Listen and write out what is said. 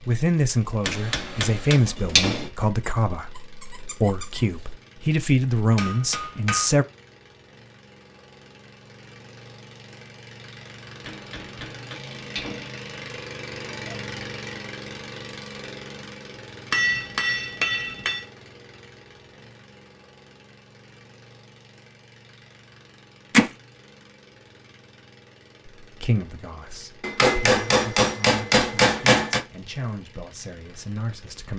Within this enclosure is a famous building called the Kaaba, or Cube. He defeated the Romans in several king of the Goths, and challenged Belisarius and Narses to come